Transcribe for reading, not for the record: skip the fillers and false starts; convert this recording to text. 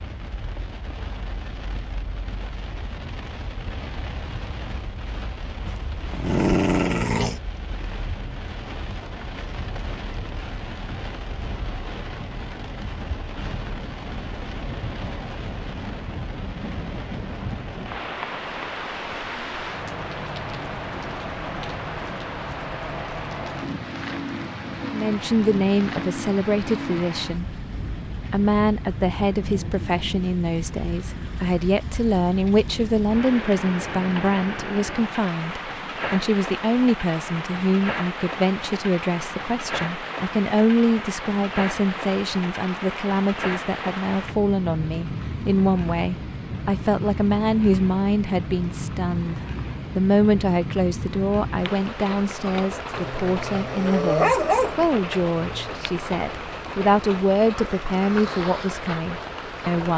Mentioned the name of a celebrated physician, a man at the head of his profession in those days. I had yet to learn in which of the London prisons Van Brandt was confined, and she was the only person to whom I could venture to address the question. I can only describe my sensations under the calamities that had now fallen on me. In one way, I felt like a man whose mind had been stunned. The moment I had closed the door, I went downstairs to the porter in the hall. "Well, George," she said, without a word to prepare me for what was coming. "Oh, what?"